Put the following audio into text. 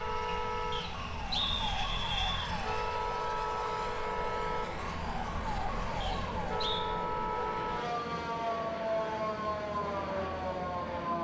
(no speech)